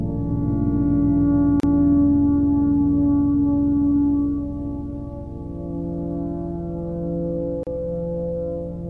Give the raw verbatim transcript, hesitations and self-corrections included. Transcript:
(no speech)